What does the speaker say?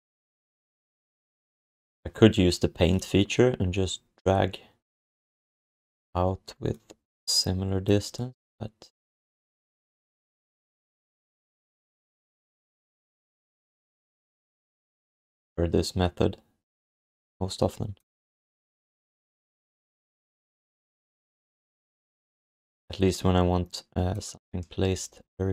I could use the paint feature and just drag out with similar distance, but for this method most often. At least when I want something placed very